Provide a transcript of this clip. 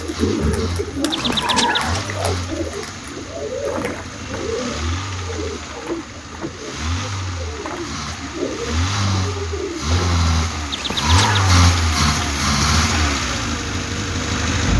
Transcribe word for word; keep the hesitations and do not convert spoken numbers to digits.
(no speech)